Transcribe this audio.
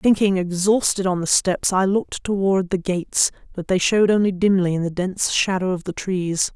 Thinking exhausted on the steps, I looked toward the gates, but they showed only dimly in the dense shadow of the trees.